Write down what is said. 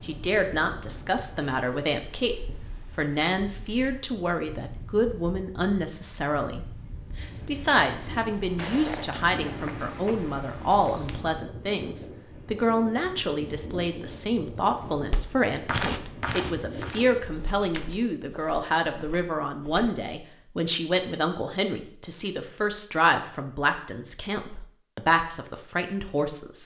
She dared not discuss the matter with Aunt Kate, for Nan feared to worry that good woman unnecessarily. Besides, having been used to hiding from her own mother all unpleasant things, the girl naturally displayed the same thoughtfulness for Aunt Kate. It was a fear-compelling view the girl had of the river on one day when she went with Uncle Henry to see the first drive from Blackton's camp. The backs of the frightened horses.